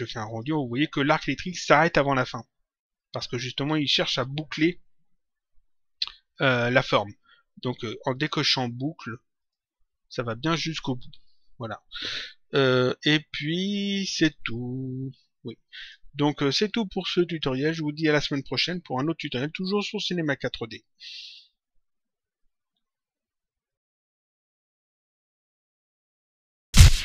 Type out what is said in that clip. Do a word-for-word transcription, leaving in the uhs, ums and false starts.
je fais un rendu, vous voyez que l'arc électrique s'arrête avant la fin. Parce que justement, il cherche à boucler euh, la forme. Donc, euh, en décochant boucle, ça va bien jusqu'au bout. Voilà. Euh, et puis, c'est tout. Oui. Donc, euh, c'est tout pour ce tutoriel. Je vous dis à la semaine prochaine pour un autre tutoriel, toujours sur Cinema quatre D.